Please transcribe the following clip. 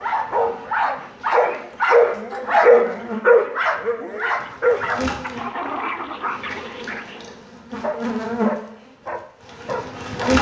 (no speech)